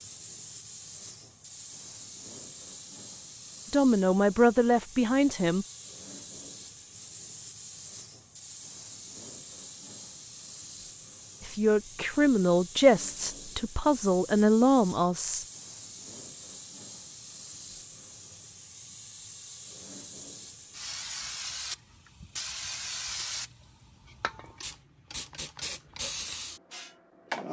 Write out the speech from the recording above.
Domino my brother left behind him? If your criminal jests to puzzle and alarm us.